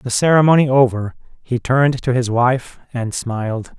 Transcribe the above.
The ceremony over, he turned to his wife and smiled.